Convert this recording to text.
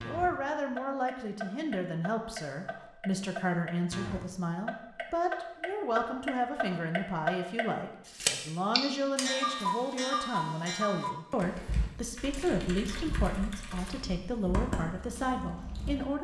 Or rather more likely to hinder than help, sir, Mr. Carter answered with a smile. But you're welcome to have a finger in the pie if you like, as long as you'll engage to hold your tongue when I tell you. The speaker of least importance ought to take the lower part of the sidewalk in order